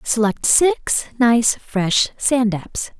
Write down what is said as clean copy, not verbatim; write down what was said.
Select 6 nice, fresh sand daps.